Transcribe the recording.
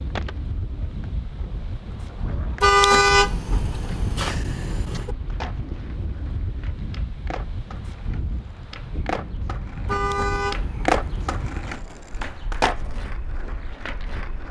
(no speech)